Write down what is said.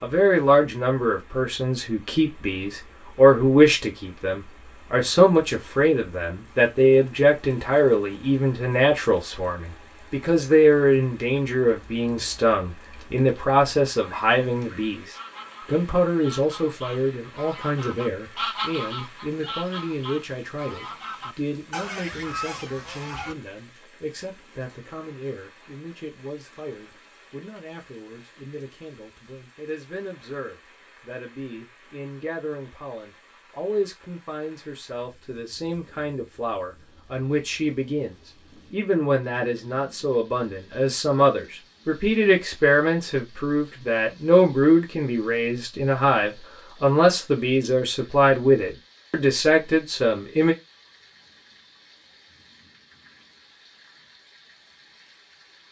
A very large number of persons who keep bees, or who wish to keep them, are so much afraid of them that they object entirely even to natural swarming, because they are in danger of being stung in the process of hiving the bees. Gunpowder is also fired in all kinds of air, and, in the quantity in which I tried it, did not make any sensible change in them, except that the common air in which it was fired would not afterwards emit a candle to burn. It has been observed that a bee, in gathering pollen, always confines herself to the same kind of flower on which she begins, even when that is not so abundant as some others. Repeated experiments have proved that no brood can be raised in a hive unless the bees are supplied with it. I dissected some images